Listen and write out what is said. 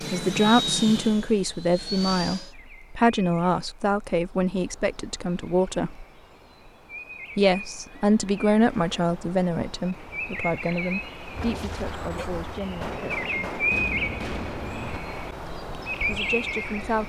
As the drought seemed to increase with every mile, Paganel asked Thalcave when he expected to come to water. "Yes, and to be grown up, my child, to venerate him," replied Glenarvan, deeply touched by the boy's genuine affection. As a gesture from Thalcave,